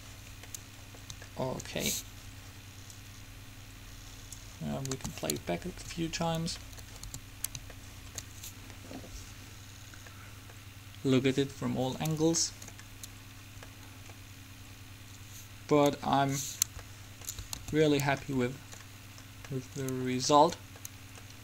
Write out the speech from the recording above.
Okay. We can play it back a few times. Look at it from all angles. But I'm really happy with the result.